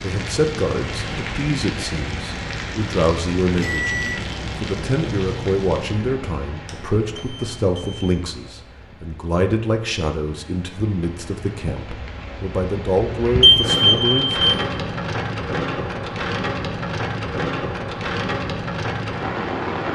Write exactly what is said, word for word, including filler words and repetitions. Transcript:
They had set guards, but these, it seems, were drowsy or negligent, for the ten Iroquois, watching their time, approached with the stealth of lynxes, and glided like shadows into the midst of the camp, where by the dull glow of the smoldering fire,